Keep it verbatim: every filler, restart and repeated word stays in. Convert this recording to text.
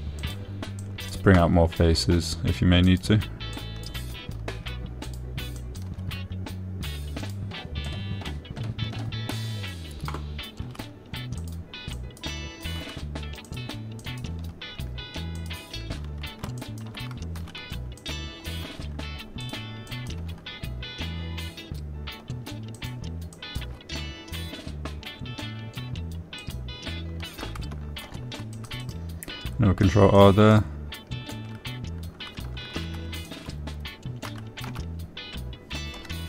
Let's bring out more faces if you may need to. No control R there.